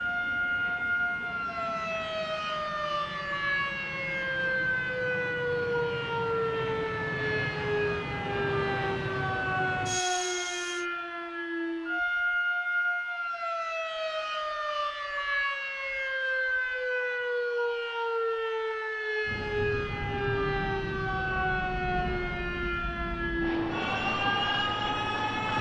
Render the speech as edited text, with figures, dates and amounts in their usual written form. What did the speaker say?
(no speech)